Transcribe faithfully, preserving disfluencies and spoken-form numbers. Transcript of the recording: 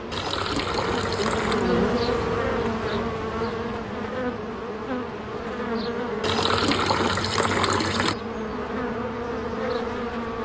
(no speech)